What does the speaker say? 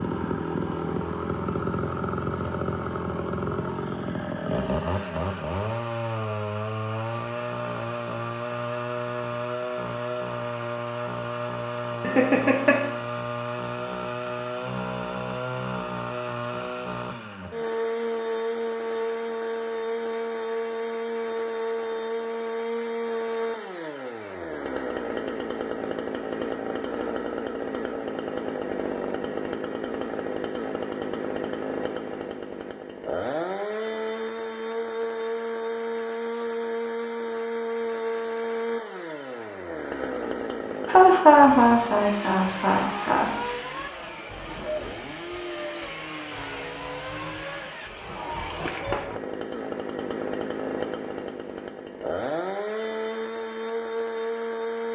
Ha ha ha ha ha ha ha.